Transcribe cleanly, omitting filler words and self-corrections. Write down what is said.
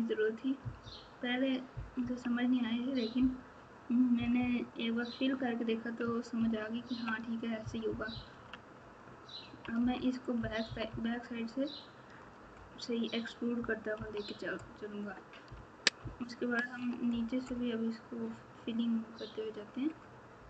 ज़रूरत थी। पहले मुझे समझ नहीं आई, लेकिन मैंने एक बार फिल करके देखा तो समझ आ गई कि हाँ ठीक है ऐसे ही होगा। अब मैं इसको बैक साइड से सही एक्सट्रूड करता हुआ लेके चलूँगा। उसके बाद हम नीचे से भी अब इसको फिलिंग करते हुए जाते हैं।